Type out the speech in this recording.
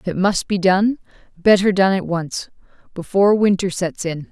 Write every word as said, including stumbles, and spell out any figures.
If it must be done, better done at once, before winter sets in.